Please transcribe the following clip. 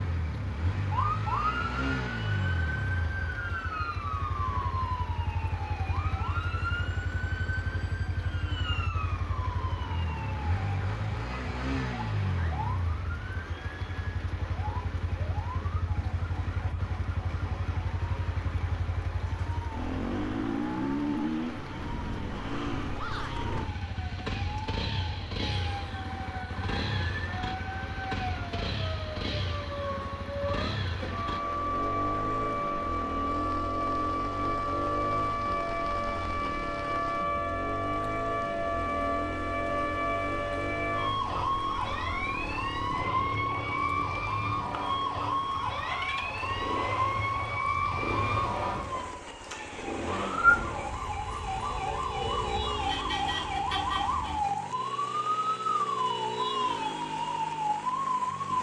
(no speech)